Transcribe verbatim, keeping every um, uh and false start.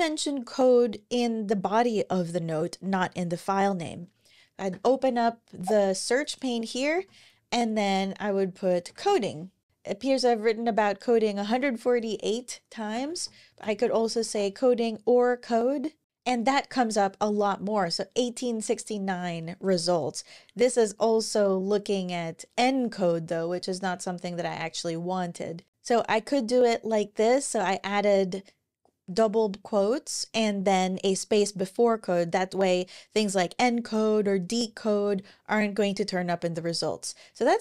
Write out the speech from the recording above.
mention code in the body of the note, not in the file name. I'd open up the search pane here, and then I would put coding. It appears I've written about coding one hundred forty-eight times. I could also say coding or code, and that comes up a lot more. So eighteen sixty-nine results. This is also looking at encode though, which is not something that I actually wanted. So I could do it like this. So I added double quotes and then a space before code. That way things like encode or decode aren't going to turn up in the results. So that's